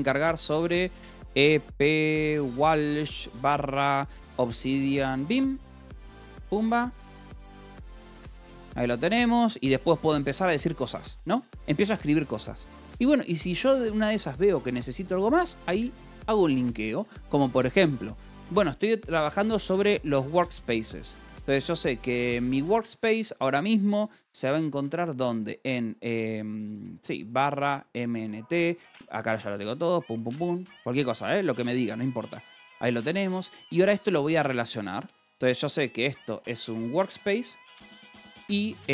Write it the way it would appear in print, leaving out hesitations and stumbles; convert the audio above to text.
encargar sobre ep-walsh /obsidian beam. Pumba. Ahí lo tenemos. Y después puedo empezar a decir cosas, ¿no? Empiezo a escribir cosas. Y bueno, y si yo de una de esas veo que necesito algo más, ahí hago un linkeo. Como por ejemplo, bueno, estoy trabajando sobre los workspaces. Entonces yo sé que mi workspace ahora mismo se va a encontrar ¿dónde? En /mnt. Acá ya lo tengo todo, pum pum pum. Cualquier cosa, lo que me diga, no importa. Ahí lo tenemos. Y ahora esto lo voy a relacionar. Entonces yo sé que esto es un workspace. Y